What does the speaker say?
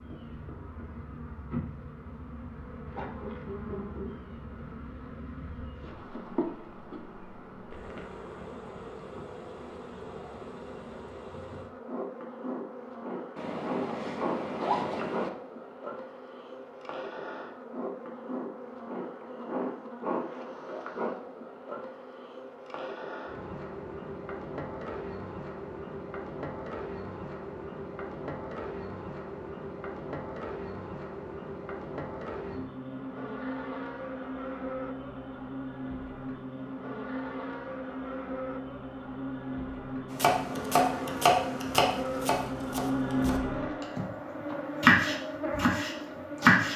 (no speech)